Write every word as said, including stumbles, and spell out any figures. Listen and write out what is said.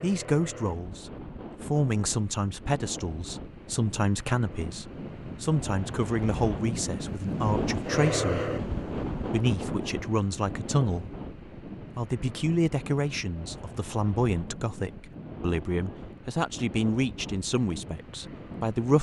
These ghost rolls, forming sometimes pedestals, sometimes canopies, sometimes covering the whole recess with an arch of tracery, beneath which it runs like a tunnel, are the peculiar decorations of the flamboyant Gothic. Equilibrium has actually been reached in some respects by the rough